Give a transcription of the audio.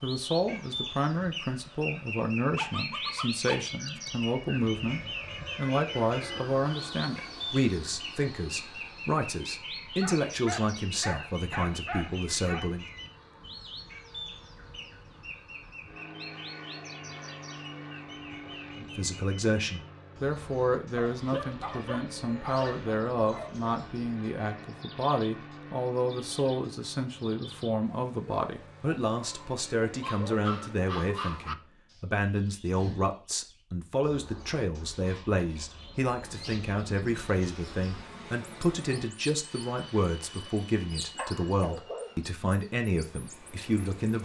For the soul is the primary principle of our nourishment, sensation, and local movement, and likewise of our understanding. Readers, thinkers, writers, intellectuals like himself are the kinds of people the cerebral physical exertion. Therefore, there is nothing to prevent some power thereof not being the act of the body, although the soul is essentially the form of the body. But at last, posterity comes around to their way of thinking, abandons the old ruts, and follows the trails they have blazed. He likes to think out every phrase of a thing, and put it into just the right words before giving it to the world. To find any of them if you look in the